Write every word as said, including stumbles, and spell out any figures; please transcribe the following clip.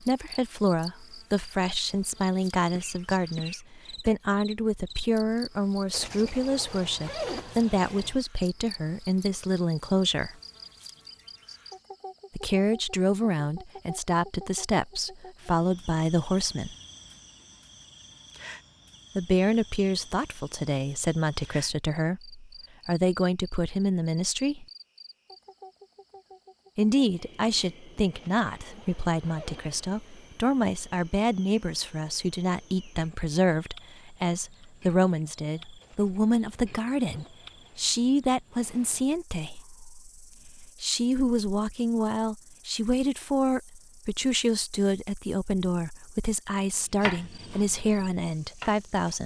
Never had Flora, the fresh and smiling goddess of gardeners, been honored with a purer or more scrupulous worship than that which was paid to her in this little enclosure. The carriage drove around and stopped at the steps, followed by the horseman. "The Baron appears thoughtful today," said Monte Cristo to her. "Are they going to put him in the ministry?" "Indeed, I should think not," replied Monte Cristo. "Dormice are bad neighbors for us who do not eat them preserved, as the Romans did. The woman of the garden, she that was enceinte, she who was walking while she waited for—" Petruchio stood at the open door, with his eyes starting and his hair on end. Five thousand.